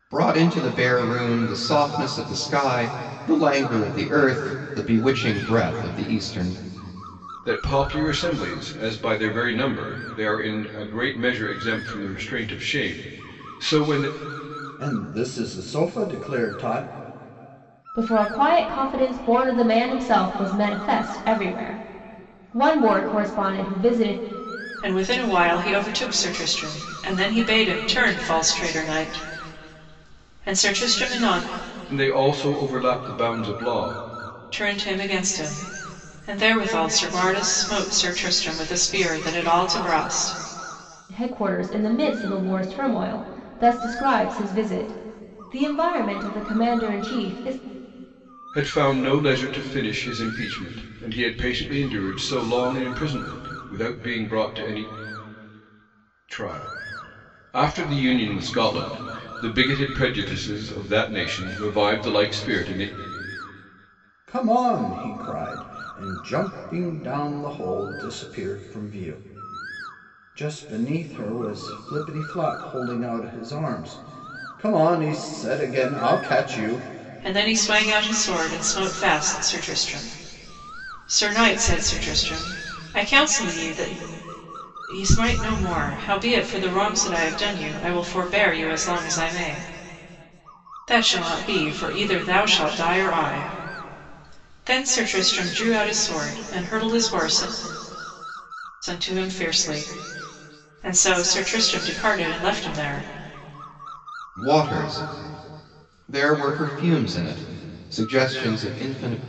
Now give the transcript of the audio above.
brought into the bare room the softness of the sky, the languor of the earth, the bewitching breath of the eastern. That popular assemblies, as by their very number they are in a great measure exempt from the restraint of shame, so when And this is the sofa, declared Tot. Before a quiet confidence born of the man himself was manifest everywhere. One war correspondent who visited, and within a while he overtook Sir Tristram, and then he bade him turn, false traitor knight. And Sir Tristram anon, and they also overlapped the bounds of law, turned him against him. And therewithal Sir Marhaus smote Sir Tristram with a spear that it all to brast. Headquarters in the midst of the war's turmoil, thus describes his visit. The environment of the commander-in-chief had found no leisure to finish his impeachment, and he had patiently endured so long an imprisonment without being brought to any trial. After the union with Scotland, the bigoted prejudices of that nation revived the like spirit in it. "Come on," he cried, and jumping down the hole disappeared from view. Just beneath her was Flippity-Flop holding out his arms. "Come on," he said again, "I'll catch you." And then he swang out his sword and smote fast Sir Tristram. "Sir knight," said Sir Tristram, "I counsel ye that ye smite no more, howbeit for the wrongs that I have done you, I will forbear you as long as I may." "That shall not be, for either thou shalt die or I." Then Sir Tristram drew out his sword, and hurtled his horse unto him fiercely. And so Sir Tristram departed and left him there. Waters. There were perfumes in it, suggestions of infinite